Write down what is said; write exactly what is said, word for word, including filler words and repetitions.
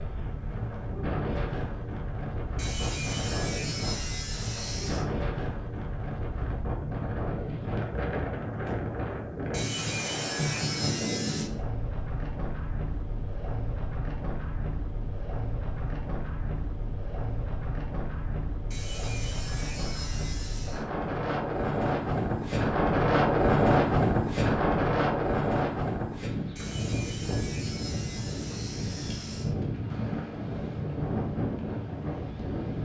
(no speech)